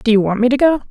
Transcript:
Do you want me to go?